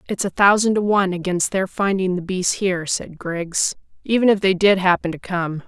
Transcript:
"It's 1,000 to 1 against their finding the beasts here," said Griggs. "Even if they did happen to come,